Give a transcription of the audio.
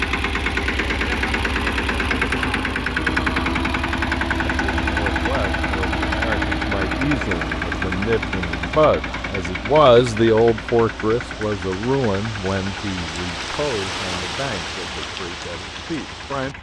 Americans might easily have been nipped in the bud. As it was, the old fortress was a ruin when he reposed on the banks of the creek at its feet. French